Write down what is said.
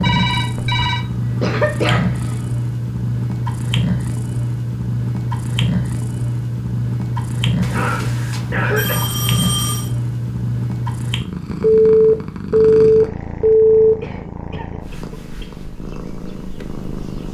(no speech)